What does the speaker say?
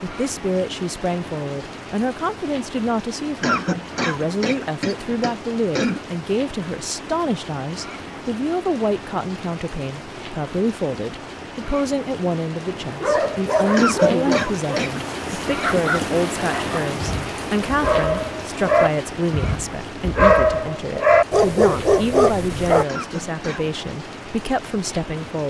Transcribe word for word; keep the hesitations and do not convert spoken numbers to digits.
With this spirit she sprang forward, and her confidence did not deceive her. Her resolute effort threw back the lid, and gave to her astonished eyes the view of a white cotton counterpane, properly folded, reposing at one end of the chest, in undisputed possession, a thick robe of old Scotch furs, and Catherine, struck by its gloomy aspect, and eager to enter it, could not, even by the General's disapprobation, be kept from stepping forward.